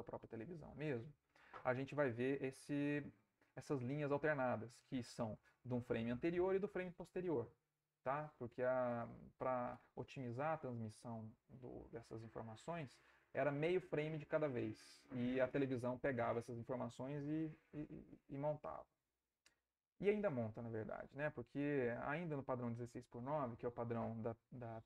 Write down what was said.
própria televisão mesmo, a gente vai ver essas linhas alternadas, que são de um frame anterior e do frame posterior, tá? Porque para otimizar a transmissão dessas informações, era meio frame de cada vez, e a televisão pegava essas informações e montava. E ainda monta, na verdade, né? Porque ainda no padrão 16:9, que é o padrão da